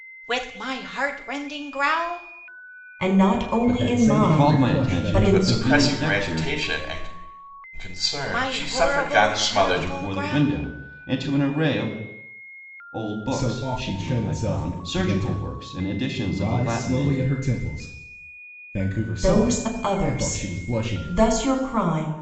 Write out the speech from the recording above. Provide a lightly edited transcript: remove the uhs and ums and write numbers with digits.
with my heart-rending growl? And not only in mind, but in depressing her agitation and concern, she suffered God smothered before the window into an array of old books, she found surgical works and editions of Latin. Slowly at her temples. Vancouver saw. Those of others. Thus your crime